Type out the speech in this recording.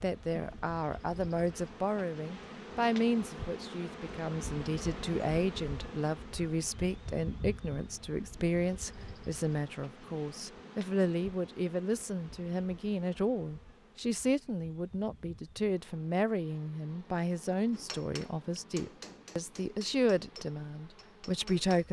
that there are other modes of borrowing by means of which youth becomes indebted to age and love to respect and ignorance to experience is a matter of course. If Lily would ever listen to him again at all, she certainly would not be deterred from marrying him by his own story of his death, as the assured demand, which betokens